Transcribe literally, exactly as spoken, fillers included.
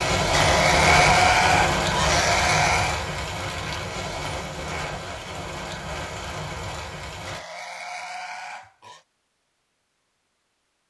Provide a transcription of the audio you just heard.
(no speech)